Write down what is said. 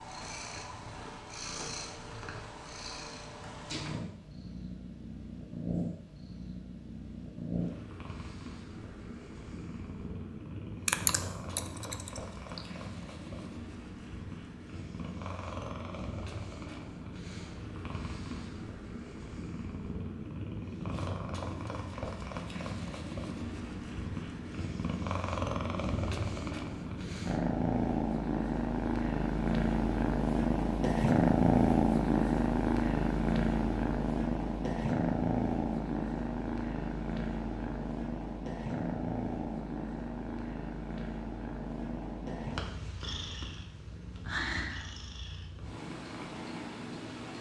(no speech)